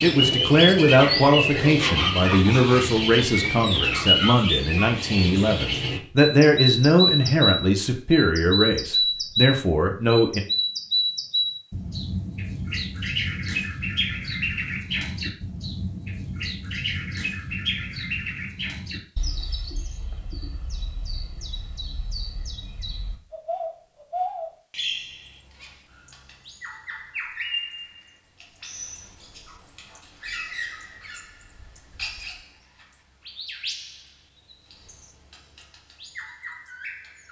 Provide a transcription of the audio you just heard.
It was declared without qualification by the Universal Racist Congress at London in 1911 that there is no inherently superior race, therefore no